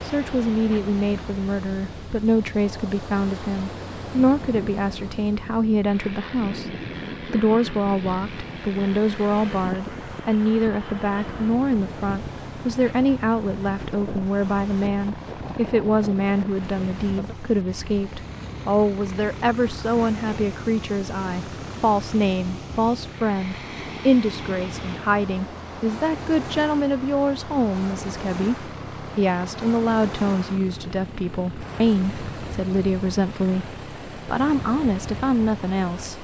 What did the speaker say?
Search was immediately made for the murderer, but no trace could be found of him, nor could it be ascertained how he had entered the house. The doors were all locked, the windows were all barred, and neither at the back nor in the front was there any outlet left open whereby the man, if it was a man who had done the deed, could have escaped. Oh, was there ever so unhappy a creature as I? False name, false friend, in disgrace, in hiding. Is that good gentleman of yours home, Mrs. Kebby?" he asked, in the loud tones used to deaf people. "Ain't," said Lydia resentfully. "But I'm honest if I'm nothing else.